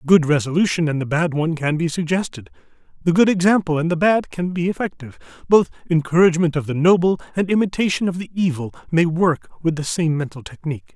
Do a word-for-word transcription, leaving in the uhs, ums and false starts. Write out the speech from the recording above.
good resolution and the bad one can be suggested. The good example and the bad can be effective. Both encouragement of the noble and imitation of the evil may work with the same mental technique.